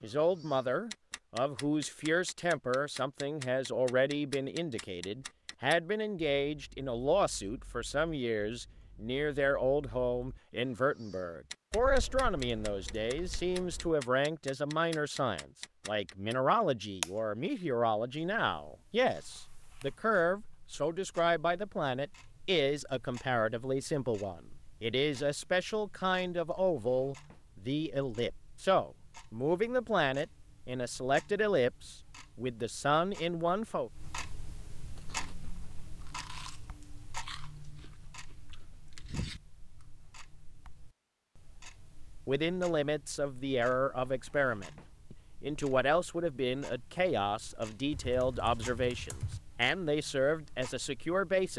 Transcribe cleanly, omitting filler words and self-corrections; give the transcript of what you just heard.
His old mother, of whose fierce temper something has already been indicated, had been engaged in a lawsuit for some years near their old home in Württemberg. For astronomy in those days seems to have ranked as a minor science, like mineralogy or meteorology now. Yes, the curve, so described by the planet, is a comparatively simple one. It is a special kind of oval, the ellipse. So, moving the planet in a selected ellipse with the sun in one focus, within the limits of the error of experiment, into what else would have been a chaos of detailed observations, and they served as a secure basis